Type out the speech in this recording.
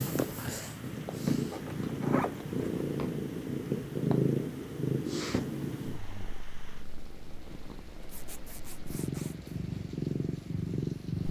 (no speech)